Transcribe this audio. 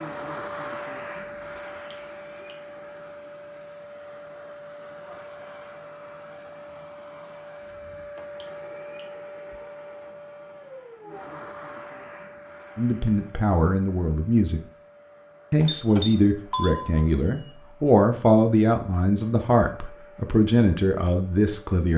Independent power in the world of music. Taste was either rectangular or followed the outlines of the harp, a progenitor of this clavier.